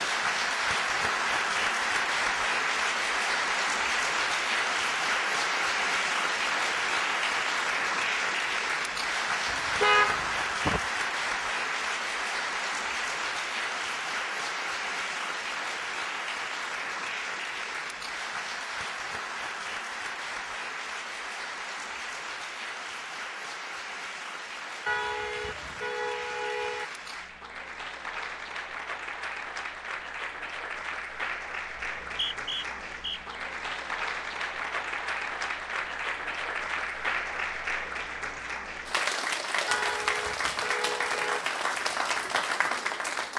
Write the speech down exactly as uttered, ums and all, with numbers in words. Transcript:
(no speech)